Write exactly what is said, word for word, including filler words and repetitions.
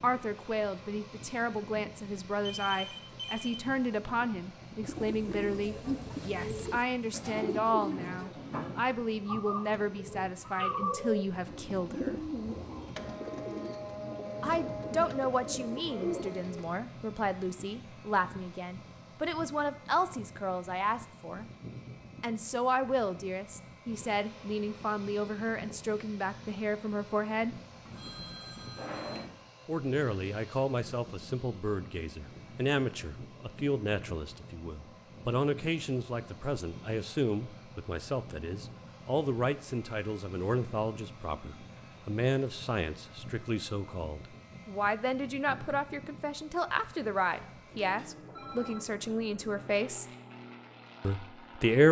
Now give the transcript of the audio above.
Arthur quailed beneath the terrible glance of his brother's eye as he turned it upon him, exclaiming bitterly, "Yes, I understand it all now. I believe you will never be satisfied until you have killed her." "I don't know what you mean, Mister Dinsmore," replied Lucy, laughing again, "but it was one of Elsie's curls I asked for." "And so I will, dearest," he said, leaning fondly over her and stroking back the hair from her forehead. Ordinarily, I call myself a simple bird gazer, an amateur, a field naturalist, if you will. But on occasions like the present, I assume, with myself that is, all the rights and titles of an ornithologist proper, a man of science, strictly so called. "Why then did you not put off your confession till after the ride?" he asked, looking searchingly into her face. The air